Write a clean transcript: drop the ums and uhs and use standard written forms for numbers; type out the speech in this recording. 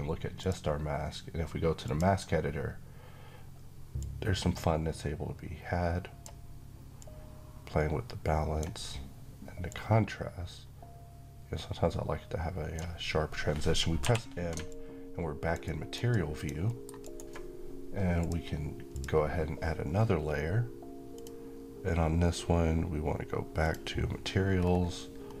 and look at just our mask. And if we go to the mask editor, there's some fun that's able to be had playing with the balance and the contrast. You know, sometimes I like to have a sharp transition. We press M and we're back in material view, and we can go ahead and add another layer. And on this one we want to go back to materials,